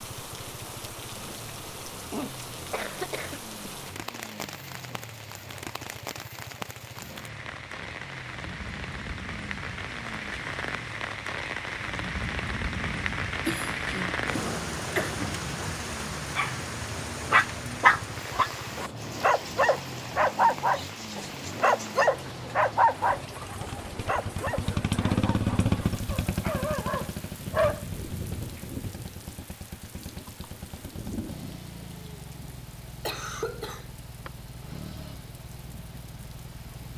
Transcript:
(no speech)